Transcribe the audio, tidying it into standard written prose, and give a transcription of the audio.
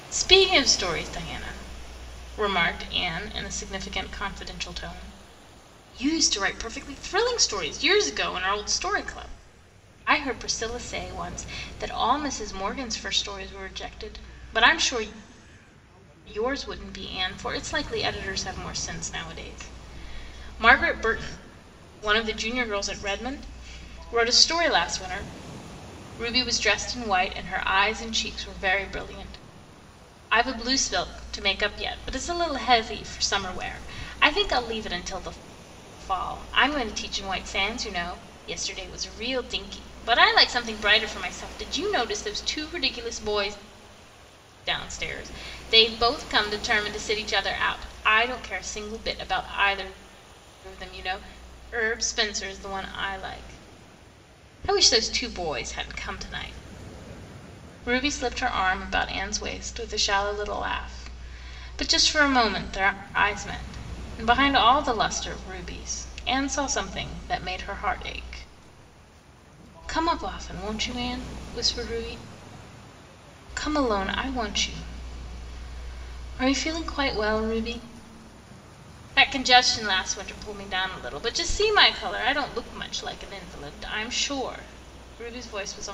"Speaking of stories, Diana," remarked Anne in a significant, confidential tone, "you used to write perfectly thrilling stories years ago in our old Story Club. I heard Priscilla say once that all Mrs. Morgan's first stories were rejected. But I'm sure yours wouldn't be, Anne, for it's likely editors have more sense nowadays. Margaret Burton, one of the junior girls at Redmond, wrote a story last winter. Ruby was dressed in white, and her eyes and cheeks were very brilliant. I've a blue silk to make up yet, but it's a little heavy for summer wear. I think I'll leave it until the fall. I'm going to teach in White Sands, you know. Yesterday was real dinky, but I like something brighter for myself. Did you notice those two ridiculous boys downstairs? They've both come determined to sit each other out. I don't care a single bit about either of them, you know. Herb Spencer is the one I like. I wish those two boys hadn't come tonight." Ruby slipped her arm about Anne's waist with a shallow little laugh. But just for a moment their eyes met, and behind all the luster of Ruby's, Anne saw something that made her heart ache. "Come up often, won't you, Anne?" whispered Ruby. "Come alone, I want you. Are you feeling quite well, Ruby?" "That congestion last winter pulled me down a little, but just see my color. I don't look much like an invalid, I'm sure." Ruby's voice was